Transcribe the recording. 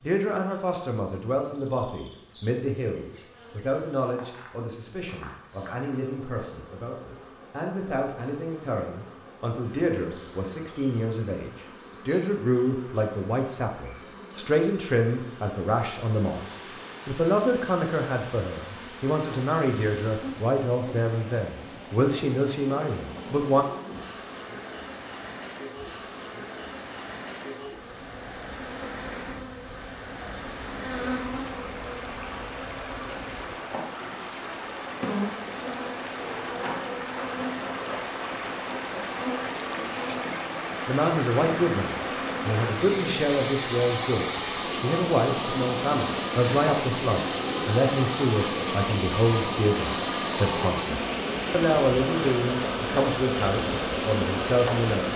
Deirdre and her foster mother dwelt in the bothy, mid the hills, without the knowledge or the suspicion of any living person about them, and without anything occurring until Deirdre was 16 years of age. Deirdre grew like the white sapling, straight and trim as the rash on the moss. With the love that Connachar had for her, he wanted to marry Deirdre right off there and then. Will she marry him? But what? The man was a right good man, and he had a goodly share of this world's goods. He had a wife and no family. I'll dry up the flood, and let me see if I can behold Deirdre, said Foster. Allow a little boon to come to his house, or himself in the nurse.